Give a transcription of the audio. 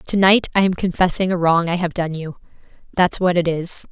Tonight I am confessing a wrong I have done you. That's what it is.